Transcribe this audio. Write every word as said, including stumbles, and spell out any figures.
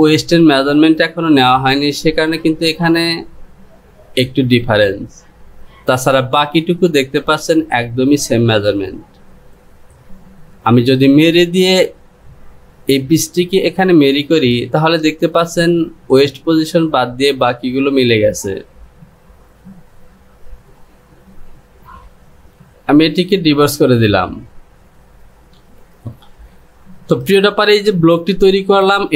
ওয়েস্টের measurement এখনো নেওয়া হয়নি, সে কারণে কিন্তু এখানে একটু ডিফারেন্স। তাছাড়া বাকিটুকু দেখতে পাচ্ছেন একদমই সেম মেজারমেন্ট। আমি যদি মেরে দিয়ে এই পিসটিকে এখানে মেরি করি তাহলে দেখতে পাচ্ছেন ওয়েস্ট পজিশন বাদ দিয়ে বাকিগুলো মিলে গেছে। আমি এটিকে ডিভার্স করে দিলাম। তো প্রিয় ব্যাপারে এই যে ব্লকটি তৈরি করলাম